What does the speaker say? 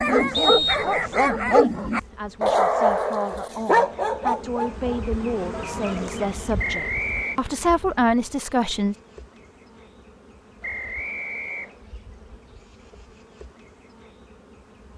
as we shall see farther on, had to obey the law the same as their subjects. After several earnest discussions,